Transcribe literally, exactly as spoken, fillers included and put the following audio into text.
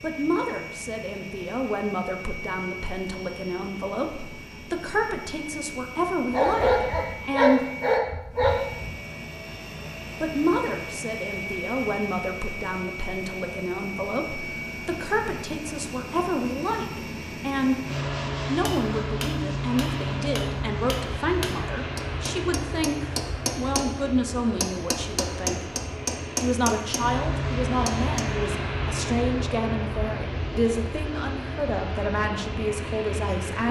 "But Mother," said Anthea when Mother put down the pen to lick an envelope, "the carpet takes us wherever we like, and..." "But Mother," said Anthea when Mother put down the pen to lick an envelope, "the carpet takes us wherever we like, and..." No one would believe it, and if they did and wrote to thank Mother, she would think, well, goodness only knew what she would think. He was not a child, he was not a man, he was a strange gammon fairy. It is a thing unheard of that a man should be as cold as ice, and